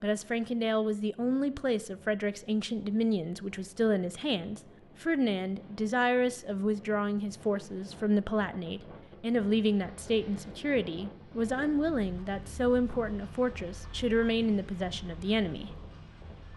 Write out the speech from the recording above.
But as Frankendale was the only place of Frederick's ancient dominions which was still in his hands, Ferdinand, desirous of withdrawing his forces from the Palatinate, and of leaving that state in security, was unwilling that so important a fortress should remain in the possession of the enemy.